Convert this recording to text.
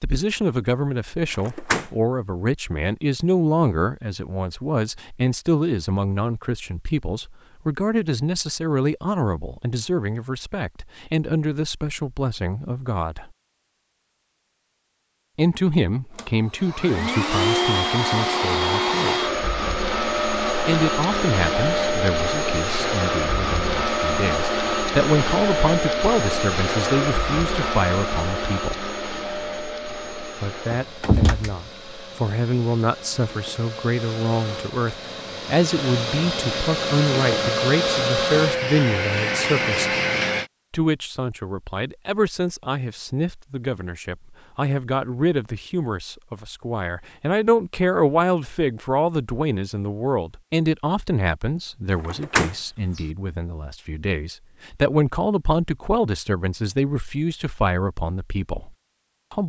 The position of a government official or of a rich man is no longer, as it once was and still is among non-Christian peoples, regarded as necessarily honorable and deserving of respect, and under the special blessing of God. And to him came 2 tailors who promised to make him some extraordinary clothes. And it often happens, there was a case indeed within the last few days, that when called upon to quell disturbances, they refused to fire upon the people. But that they have not, for heaven will not suffer so great a wrong to earth, as it would be to pluck unripe the grapes of the fairest vineyard on its surface. To which Sancho replied, "Ever since I have sniffed the governorship, I have got rid of the humours of a squire, and I don't care a wild fig for all the duennas in the world." And it often happens, there was a case indeed within the last few days, that when called upon to quell disturbances, they refused to fire upon the people. How